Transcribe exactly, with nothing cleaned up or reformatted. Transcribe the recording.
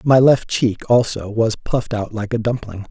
My left cheek, also, was puffed out like a dumpling.